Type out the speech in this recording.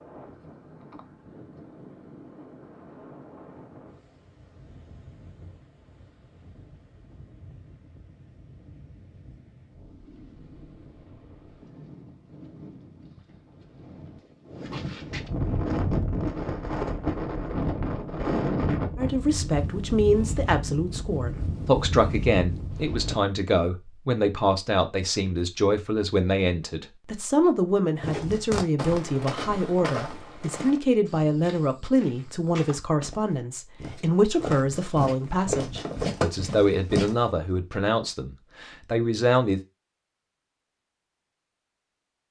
Respect, which means the absolute score. Clock struck again. It was time to go. When they passed out, they seemed as joyful as when they entered. That some of the women had literary ability of a high order is indicated by a letter of Pliny to one of his correspondents, in which occurs the following passage. But as though it had been another who had pronounced them, they resounded